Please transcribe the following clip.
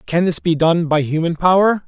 Can this be done by human power?